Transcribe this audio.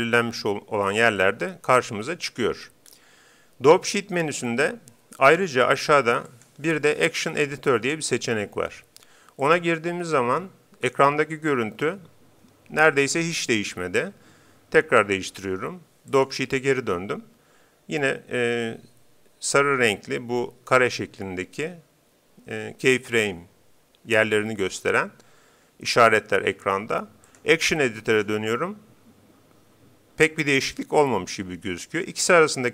belirlenmiş olan yerlerde karşımıza çıkıyor. Dope Sheet menüsünde ayrıca aşağıda bir de Action Editor diye bir seçenek var. Ona girdiğimiz zaman ekrandaki görüntü neredeyse hiç değişmedi. Tekrar değiştiriyorum. Dope Sheet'e geri döndüm. Yine sarı renkli bu kare şeklindeki keyframe yerlerini gösteren işaretler ekranda. Action Editor'a dönüyorum. Pek bir değişiklik olmamış gibi gözüküyor. İkisi arasındaki